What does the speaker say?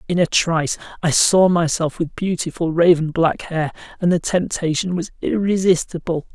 In a trice, I saw myself with beautiful raven black hair, and the temptation was irresistible.